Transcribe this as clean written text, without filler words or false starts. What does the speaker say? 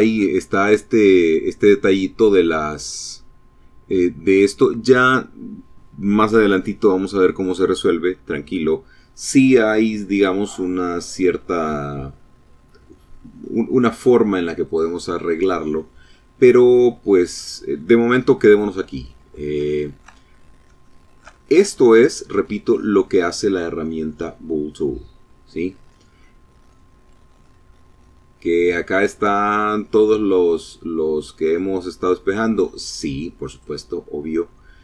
Ahí está este detallito de las de esto. Ya más adelantito vamos a ver cómo se resuelve, tranquilo. Sí hay, digamos, una forma en la que podemos arreglarlo, pero pues de momento quedémonos aquí. Esto es, repito, lo que hace la herramienta Bool Tool, ¿sí? Que acá están todos los que hemos estado espejando. Sí, por supuesto, obvio.